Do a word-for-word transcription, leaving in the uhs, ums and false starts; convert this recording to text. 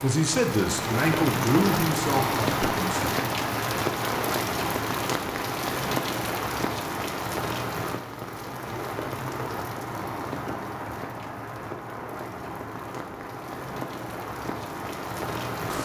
As he said this, Michael drew himself up and said,